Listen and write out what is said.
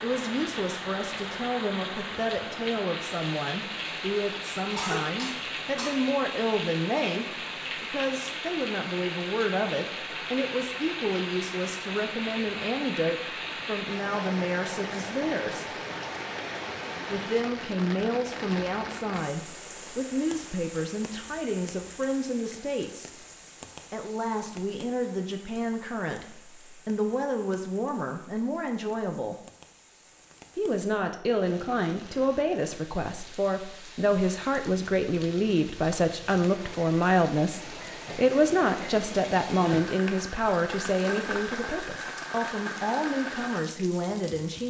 It was useless for us to tell them a pathetic tale of someone who at some time had been more ill than they, because they would not believe a word of it, and it was equally useless to recommend an antidote for mal-de-mer such as theirs. With them came mails from the outside, with newspapers and tidings of friends in the States. At last we entered the Japan Current, and the weather was warmer and more enjoyable. He was not ill-inclined to obey this request, for, though his heart was greatly relieved by such unlooked-for mildness, it was not just at that moment in his power to say anything to the purpose. Welcomed all newcomers who landed in